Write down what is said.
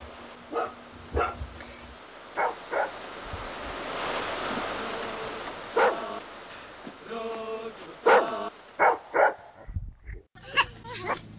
(no speech)